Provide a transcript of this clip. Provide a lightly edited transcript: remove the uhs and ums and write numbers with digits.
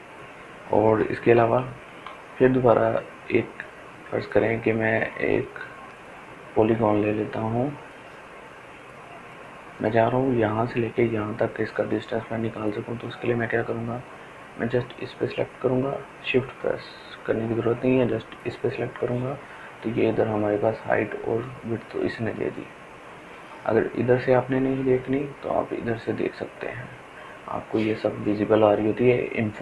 और इसके अलावा फिर दोबारा एक फर्ज करें कि मैं एक पॉलीगॉन ले लेता हूँ। मैं चाह रहा हूँ यहाँ से लेके यहाँ तक इसका डिस्टेंस मैं निकाल सकूँ। तो उसके लिए मैं क्या करूँगा, मैं जस्ट इस पर सिलेक्ट करूँगा, शिफ्ट प्रेस करने की ज़रूरत नहीं है, जस्ट इस पर सिलेक्ट करूँगा। तो ये इधर हमारे पास हाइट और विड्थ तो इसने दे दी। अगर इधर से आपने नहीं देखनी तो आप इधर से देख सकते हैं, आपको ये सब विजिबल आ रही होती है।